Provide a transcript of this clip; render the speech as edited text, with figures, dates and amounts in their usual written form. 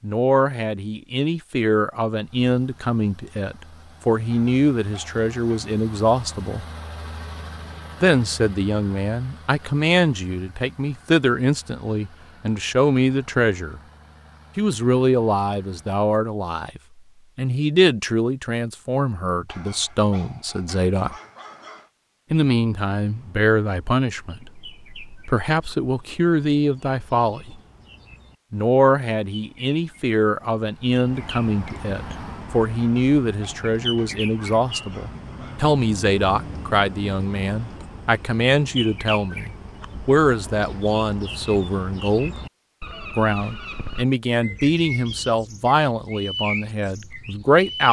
nor had he any fear of an end coming to it, for he knew that his treasure was inexhaustible. Then said the young man, I command you to take me thither instantly, and to show me the treasure. She was really alive as thou art alive. And he did truly transform her to the stone, said Zadok. In the meantime, bear thy punishment. Perhaps it will cure thee of thy folly. Nor had he any fear of an end coming to it, for he knew that his treasure was inexhaustible. Tell me, Zadok, cried the young man, I command you to tell me, where is that wand of silver and gold? Ground, and began beating himself violently upon the head with great